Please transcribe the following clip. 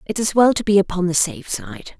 It is well to be upon the safe side.